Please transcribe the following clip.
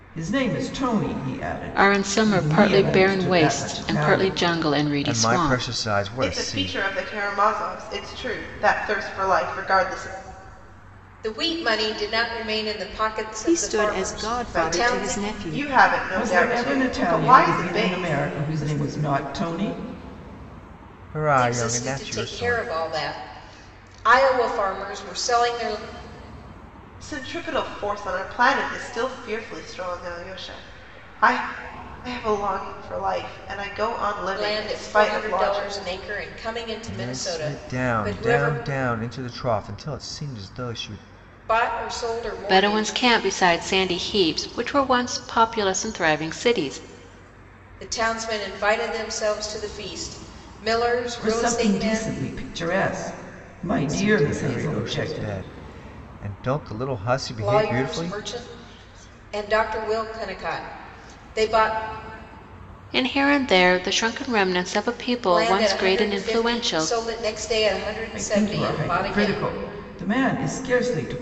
His name is Tony, he added. Are in summer partly barren wastes and partly jungle and reedy swamp. And my precious eyes, what a sea. It's a feature of the Karamazovs, it's true, that thirst for life regardless of... The wheat money did not remain in the pockets of the farmers. He stood as godfather to his nephew. You have it, no doubt. Was there ever an Italian in America whose name was not Tony? Hurrah, young and nephew. To take care of all that. Iowa farmers were selling their... Centripetal force on our planet is still fearfully strong, Alyosha. I have a longing for life, and I go on living in spite of $400 an acre and coming into Minnesota. Down into the trough until it seemed as though she would... Bought or sold or Bedouins camped beside sandy heaps, which were once populous and thriving cities. The townsmen invited themselves to the feast. Millers, real estate men... decently picturesque. My dear Miss Hazel checked that. And don't the little hussy behave beautifully? Merchant, and Dr. Will Kennicott. They bought... And here and there, the shrunken remnants of a people once great and influential. Sold it next day at 170 and bought again. The man is scarcely to